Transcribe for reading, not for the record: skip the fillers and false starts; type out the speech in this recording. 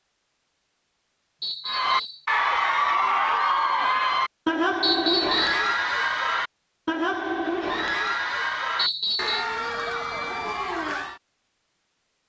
(no speech)